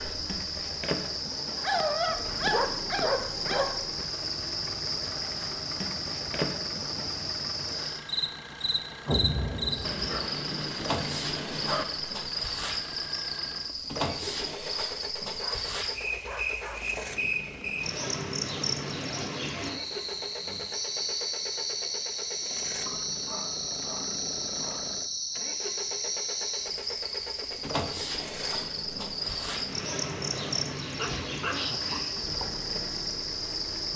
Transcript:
(no speech)